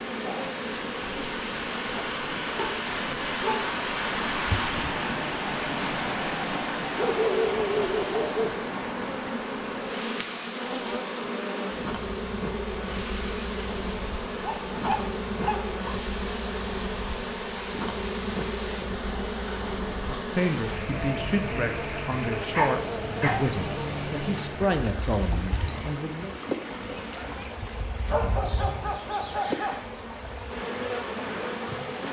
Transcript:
Sailors should be shipwrecked on their shores. But witty, that he sprang at Solomon and would not.